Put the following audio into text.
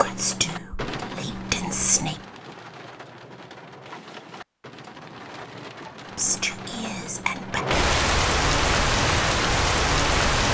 secret stew leaked in snakes to ears and back.